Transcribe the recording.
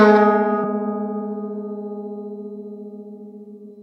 (no speech)